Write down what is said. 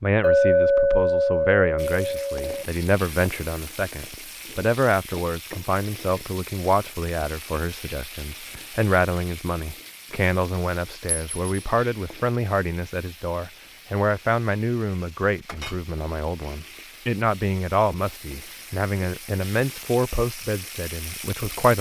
My aunt received this proposal so very ungraciously that he never ventured on a second, but ever afterwards confined himself to looking watchfully at her for her suggestions, and rattling his money. Candles, and went upstairs, where we parted with friendly heartiness at his door, and where I found my new room a great improvement on my old one, it not being at all musty, and having an immense 4-post bedstead in it, which was quite